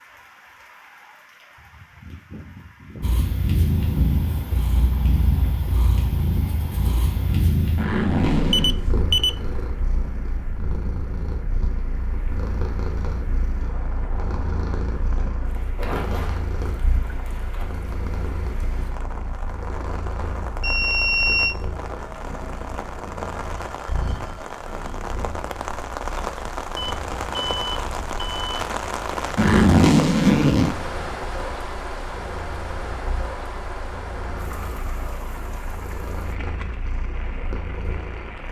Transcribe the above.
(no speech)